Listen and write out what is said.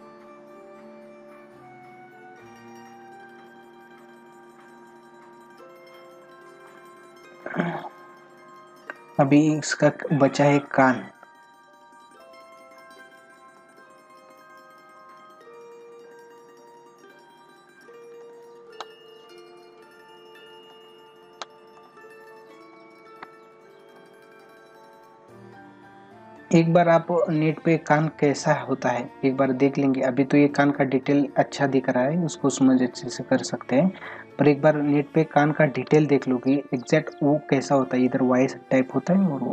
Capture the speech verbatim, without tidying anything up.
अभी इसका बचा है कान। एक बार आप नेट पे कान कैसा होता है एक बार देख लेंगे। अभी तो ये कान का डिटेल अच्छा दिख रहा है, उसको समझ अच्छे से कर सकते हैं, पर एक बार नेट पे कान का डिटेल देख लोगे एग्जैक्ट वो कैसा होता है। इधर वॉइस टाइप होता है और